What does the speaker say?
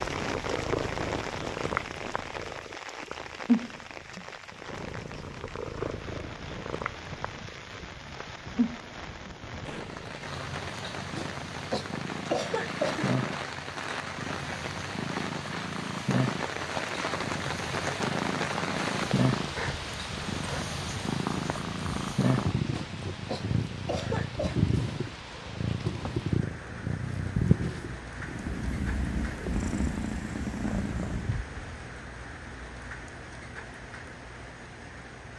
(no speech)